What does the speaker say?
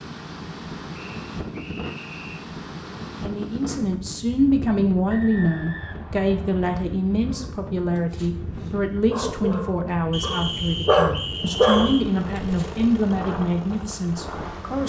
And the incident, soon becoming widely known, gave the latter immense popularity for at least 24 hours after it occurred. It was timed in a pattern of emblematic magnificence,